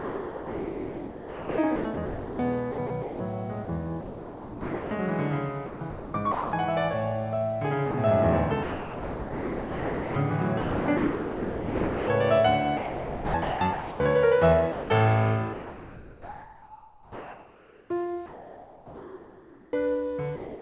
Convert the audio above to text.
(no speech)